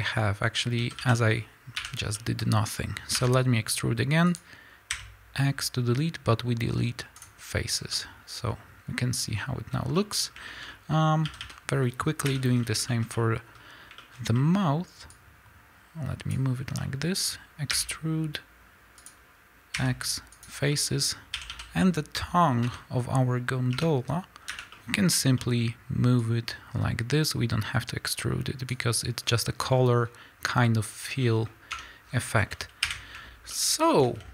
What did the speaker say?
have actually, as I just did nothing. So let me extrude again, X to delete, but we delete faces. So you can see how it now looks. Very quickly doing the same for the mouth. Let me move it like this, extrude, X, faces, and the tongue of our gondola, we can simply move it like this. We don't have to extrude it because it's just a color kind of fill effect. So